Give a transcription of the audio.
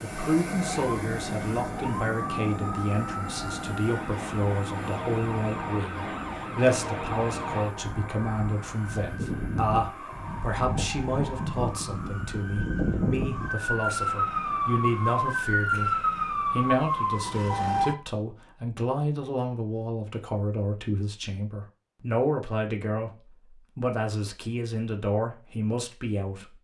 The Prussian soldiers had locked and barricaded the entrances to the upper floors of the Holy Right Wing, lest the palace court should be commanded from thence. Perhaps she might have taught something to me, the philosopher. You need not have feared me. He mounted the stairs on tiptoe and glided along the wall of the corridor to his chamber. No, replied the girl, but as his key is in the door, he must be out.